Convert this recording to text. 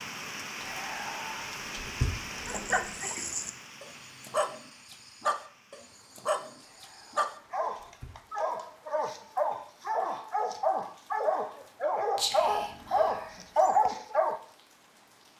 (no speech)